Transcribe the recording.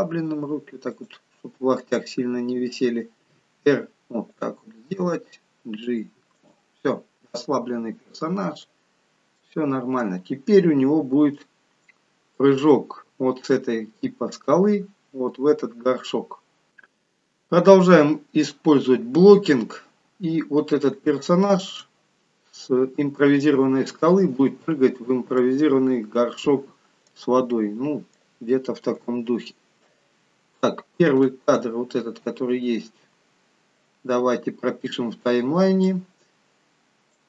расслабленным руки, вот так вот, чтобы в локтях сильно не висели. R вот так вот сделать, G. Все, расслабленный персонаж. Все нормально. Теперь у него будет прыжок вот с этой типа скалы вот в этот горшок. Продолжаем использовать блокинг. И вот этот персонаж с импровизированной скалы будет прыгать в импровизированный горшок с водой. Ну, где-то в таком духе. Так, первый кадр, вот этот, который есть, давайте пропишем в таймлайне.